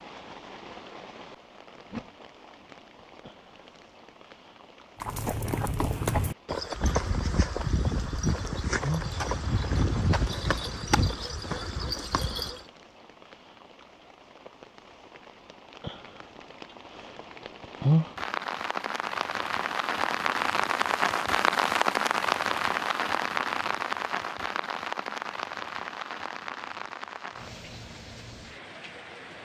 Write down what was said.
(no speech)